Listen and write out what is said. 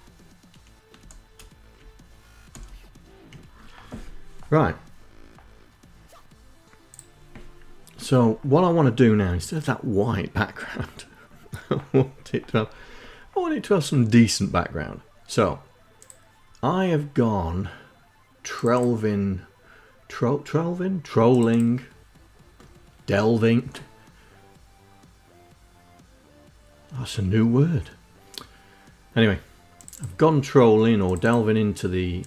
Right. So what I want to do now, instead of that white background, I want it to have some decent background. So I have gone trolling, delving. That's a new word. Anyway, I've gone trolling or delving into the